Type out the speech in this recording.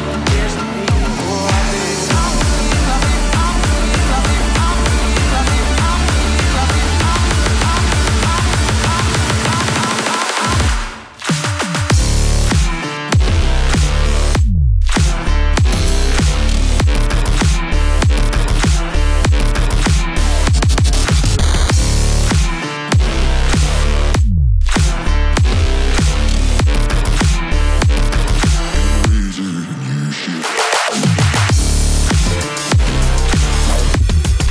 (no speech)